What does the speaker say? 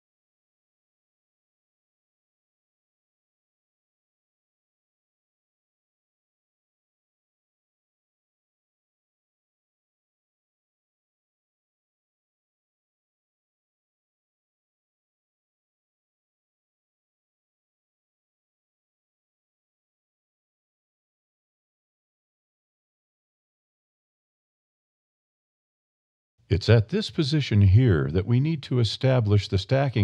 It's at this position here that we need to establish the stacking